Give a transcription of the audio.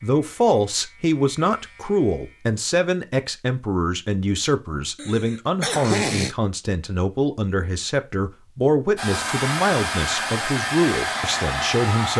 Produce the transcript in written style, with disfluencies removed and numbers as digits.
Though false, he was not cruel, and 7 ex-emperors and usurpers living unharmed in Constantinople under his scepter bore witness to the mildness of his rule. Arslan showed himself